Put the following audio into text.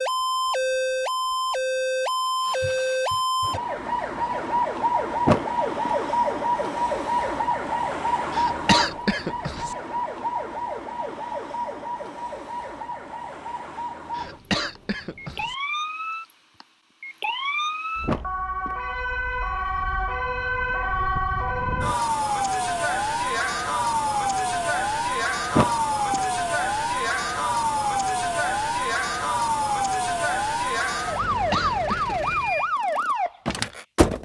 (no speech)